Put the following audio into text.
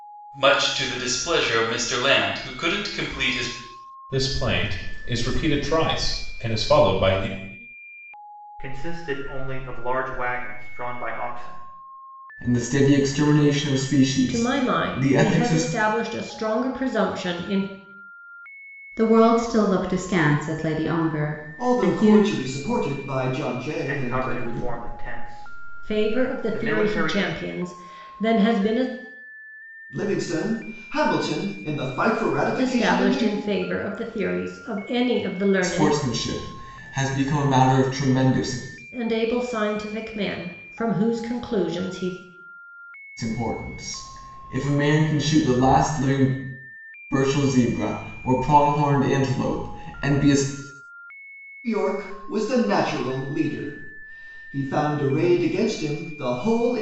much to the displeasure of Mr. Land, who couldn't complete his... This plaint is repeated thrice, and is followed by the... consisted only of large wagons drawn by oxen. And the steady extermination of species. To my mind, it has established a stronger presumption in... The world still looked askance at Lady Ongar. Although cordially supported by John Jay and covered with warm intents. Favor of the theories of champions, then has been a... Livingston, Hamilton, in the fight for ratification... established in favor of the theories of any of the learned... Sportsmanship has become a matter of tremendous... and able scientific men, from whose conclusions he... importance. If a man can shoot the last living virtual zebra or pronghorned antelope and be as... York was the natural leader. He found arrayed against him the whole